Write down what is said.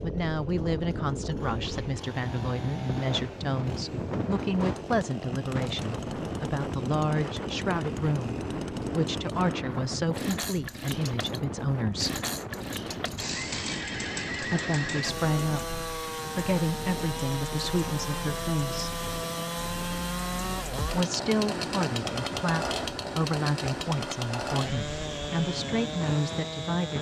But now we live in a constant rush, said Mr. van der Luyden in measured tones, looking with pleasant deliberation about the large, shrouded room, which to Archer was so complete an image of its owners. Adventure sprang up, forgetting everything but the sweetness of her face. Was still parted with flat, overlapping points on her forehead, and the straight nose that divided